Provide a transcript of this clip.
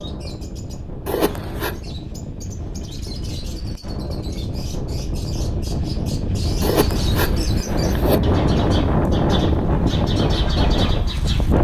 (no speech)